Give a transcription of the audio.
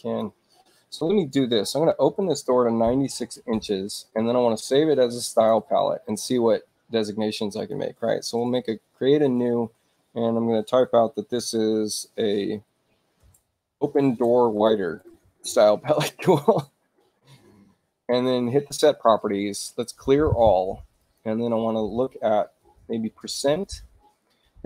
can. So let me do this. I'm going to open this door to 96 inches, and then I want to save it as a style palette and see what designations I can make, right? So we'll create a new, and I'm going to type out that this is a open door wider style palette tool. And then hit the set properties. Let's clear all. And then I want to look at maybe %.